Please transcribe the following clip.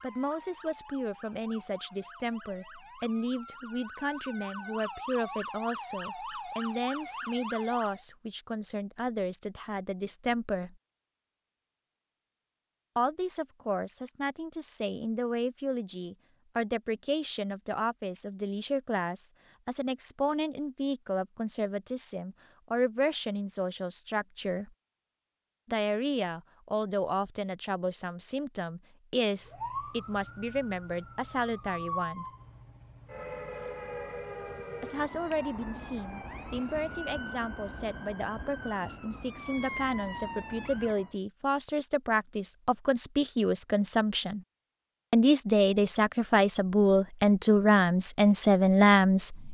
But Moses was pure from any such distemper, and lived with countrymen who were pure of it also, and thence made the laws which concerned others that had the distemper. All this, of course, has nothing to say in the way of eulogy or deprecation of the office of the leisure class as an exponent and vehicle of conservatism or reversion in social structure. Diarrhea, although often a troublesome symptom, is, it must be remembered, a salutary one. As has already been seen, the imperative example set by the upper class in fixing the canons of reputability fosters the practice of conspicuous consumption. And this day they sacrifice a bull and 2 rams and 7 lambs,